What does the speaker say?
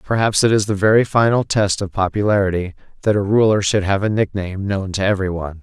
Perhaps it is the very final test of popularity that a ruler should have a nickname known to everyone.